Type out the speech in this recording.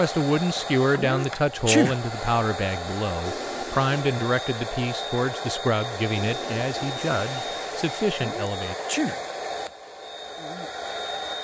Pressed a wooden skewer down the touch hole into the powder bag below, primed and directed the piece towards the scrub, giving it, as he judged, sufficient elevation.